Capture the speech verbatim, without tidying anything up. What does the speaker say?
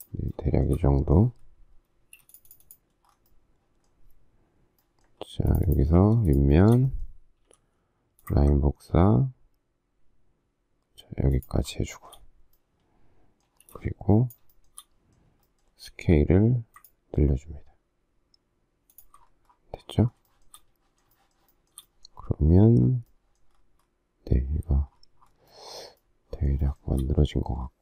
대략 이 정도. 자, 여기서 윗면 라인 복사, 자, 여기까지 해주고, 그리고 스케일을 늘려줍니다. 됐죠? 그러면 네, 얘가 대략 만들어진 것 같고,